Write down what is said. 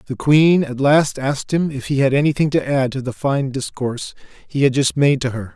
The Queen at last asked him if he had anything to add to the fine discourse he had just made to her.